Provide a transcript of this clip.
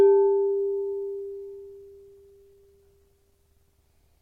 (no speech)